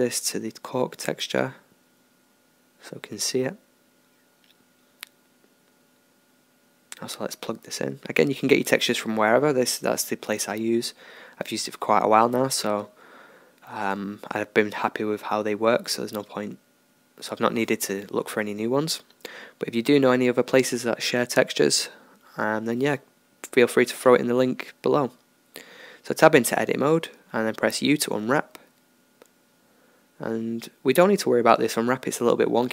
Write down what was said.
this to the cork texture so we can see it. So let's plug this in. Again, you can get your textures from wherever. That's the place I use. I've used it for quite a while now, so I've been happy with how they work, so there's no point. So I've not needed to look for any new ones. But if you do know any other places that share textures, then yeah, feel free to throw it in the link below. So tab into edit mode and then press U to unwrap. And we don't need to worry about this unwrap, it's a little bit wonky